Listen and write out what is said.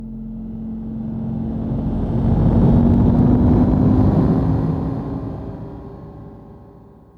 (no speech)